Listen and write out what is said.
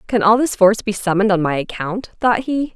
Can all this force be summoned on my account? Thought he.